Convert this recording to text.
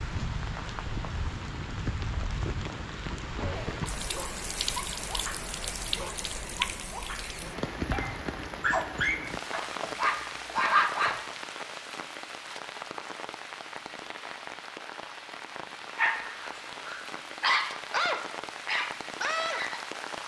(no speech)